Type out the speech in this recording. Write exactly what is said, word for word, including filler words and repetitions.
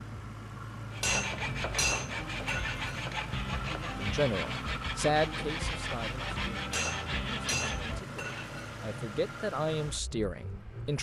In general, sad case of silence. I forget that I am steering.